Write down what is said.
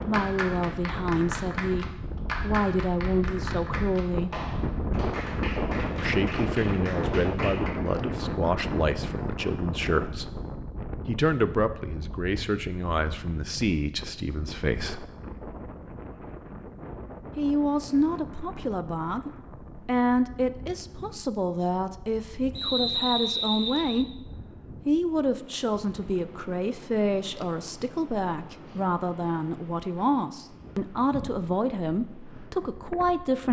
"My lovely hind," said he, "why did I wound you so cruelly?" Her shapely fingernails reddened by the blood of squashed lice from the children's shirts. He turned abruptly his gray searching eyes from the sea to Stephen's face. He was not a popular bug, and it is possible that if he could have had his own way, he would have chosen to be a crayfish or a stickleback rather than what he was. In order to avoid him, took a quite different